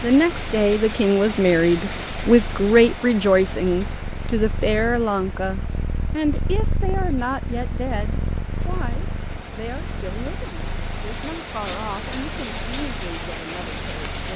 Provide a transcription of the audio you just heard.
The next day the king was married with great rejoicings to the fair Ilonka, and if they are not yet dead, why, they are still living. It is not far off, and you can easily get another carriage there.